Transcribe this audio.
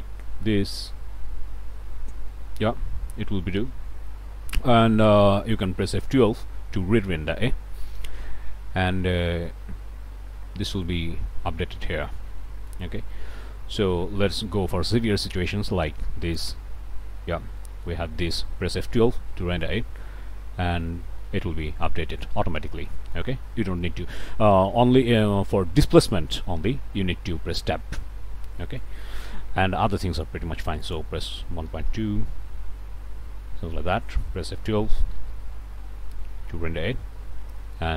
this. Yeah, it will be do. And you can press F12 to re-render, and this will be updated here. Okay, so let's go for severe situations like this. Yeah, we have this. Press F12 to render it, and it will be updated automatically. Okay, you don't need to only for displacement only you need to press tab. Okay, and other things are pretty much fine. So press 1.2, something like that. Press F12 to render it,